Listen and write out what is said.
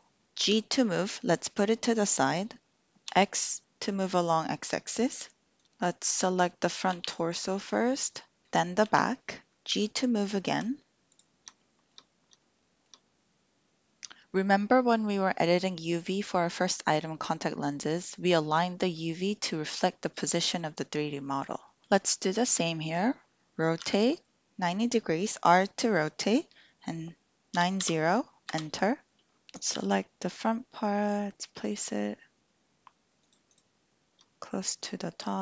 G to move, let's put it to the side. X to move along x-axis. Let's select the front torso first, then the back. G to move again. Remember when we were editing UV for our first item, contact lenses, we aligned the UV to reflect the position of the 3D model. Let's do the same here. Rotate 90 degrees, R to rotate, and 90, enter. Let's select the front part, let's place it close to the top.